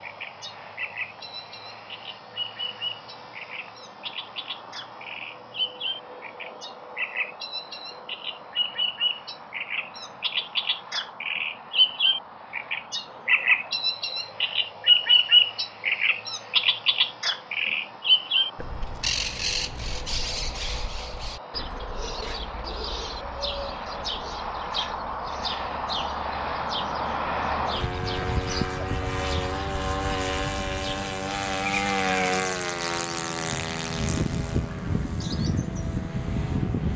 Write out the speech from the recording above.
(no speech)